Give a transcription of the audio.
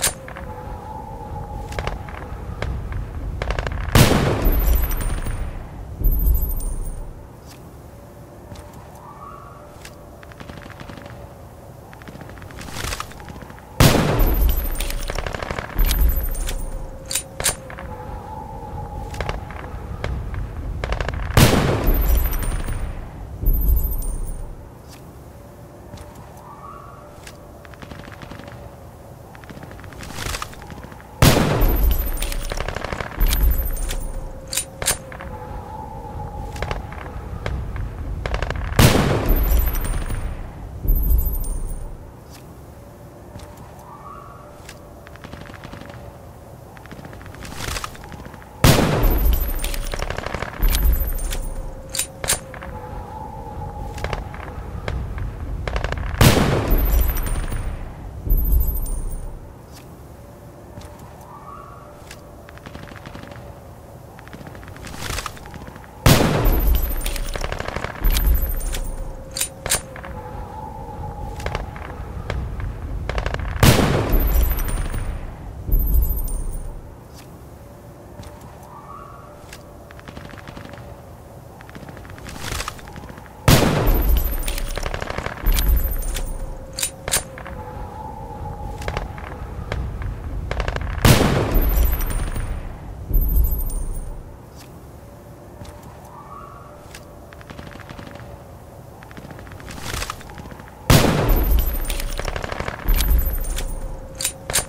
(no speech)